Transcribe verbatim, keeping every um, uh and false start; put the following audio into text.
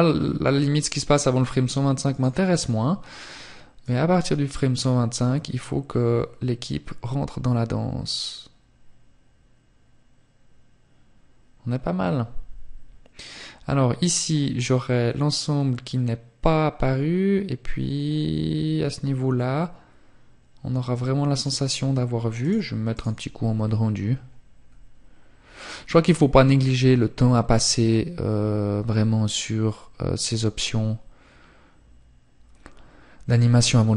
La limite, ce qui se passe avant le frame cent vingt-cinq m'intéresse moins. Mais à partir du frame cent vingt-cinq, il faut que l'équipe rentre dans la danse. On est pas mal. Alors ici, j'aurai l'ensemble qui n'est pas apparu. Et puis, à ce niveau-là, on aura vraiment la sensation d'avoir vu. Je vais me mettre un petit coup en mode rendu. Je crois qu'il ne faut pas négliger le temps à passer euh, vraiment sur euh, ces options d'animation avant